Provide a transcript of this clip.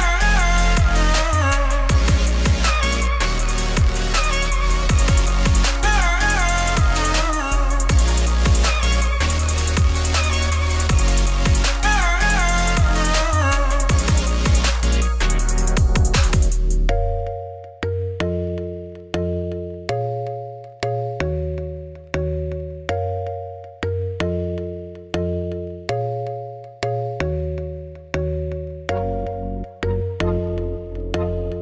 (no speech)